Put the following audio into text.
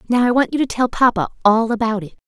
Now I want you to tell Papa all about it.